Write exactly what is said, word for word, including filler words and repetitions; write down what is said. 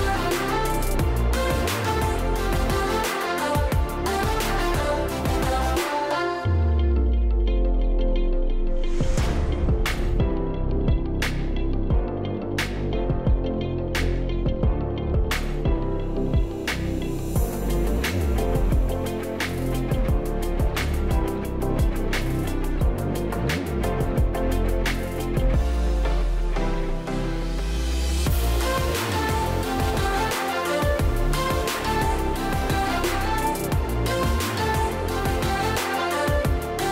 (no speech)